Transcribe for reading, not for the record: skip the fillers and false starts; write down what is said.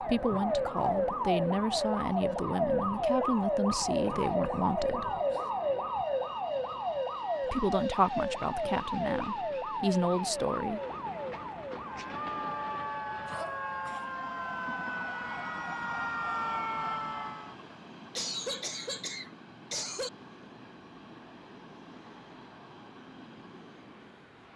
People went to call, but they never saw any of the women, and the captain let them see they weren't wanted. People don't talk much about the captain now. He's an old story.